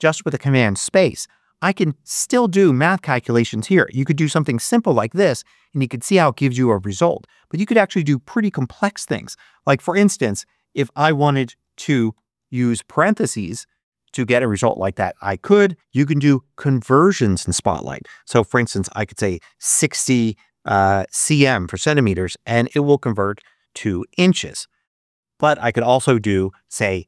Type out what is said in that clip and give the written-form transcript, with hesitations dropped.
just with the command space, I can still do math calculations here. You could do something simple like this, and you can see how it gives you a result. But you could actually do pretty complex things. Like for instance, if I wanted to use parentheses to get a result like that, I could. You can do conversions in Spotlight. So for instance, I could say 60 cm for centimeters, and it will convert to inches. But I could also do, say,